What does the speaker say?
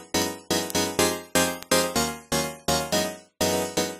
(no speech)